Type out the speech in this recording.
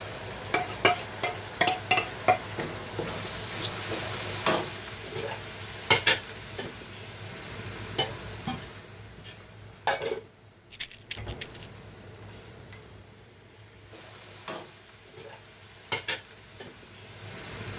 (no speech)